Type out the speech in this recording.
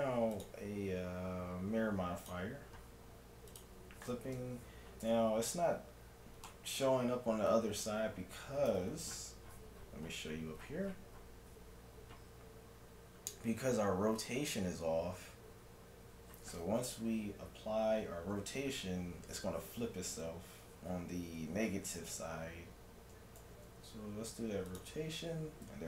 Now a mirror modifier. Flipping. Now it's not showing up on the other side because, let me show you up here, because our rotation is off. So once we apply our rotation, it's going to flip itself on the negative side. So let's do that rotation, and there